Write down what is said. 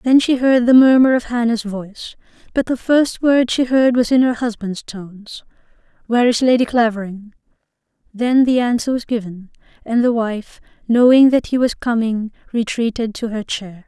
Then she heard the murmur of Hannah's voice, but the first word she heard was in her husband's tones. "Where is Lady Clavering?" Then the answer was given, and the wife, knowing that he was coming, retreated to her chair.